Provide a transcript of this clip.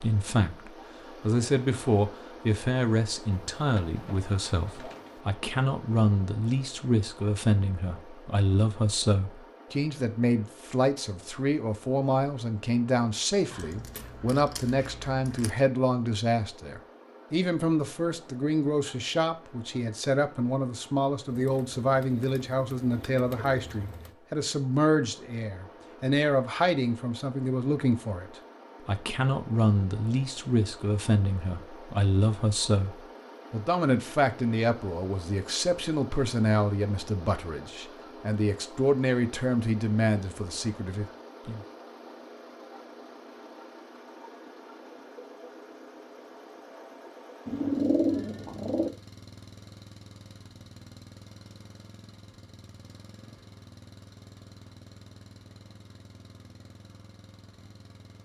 In fact, as I said before, the affair rests entirely with herself. I cannot run the least risk of offending her. I love her so. Teams that made flights of 3 or 4 miles and came down safely went up the next time to headlong disaster. Even from the first, the greengrocer's shop, which he had set up in one of the smallest of the old surviving village houses in the tail of the high street, had a submerged air, an air of hiding from something that was looking for it. I cannot run the least risk of offending her. I love her so. The dominant fact in the uproar was the exceptional personality of Mr. Butteridge, and the extraordinary terms he demanded for the secret of it.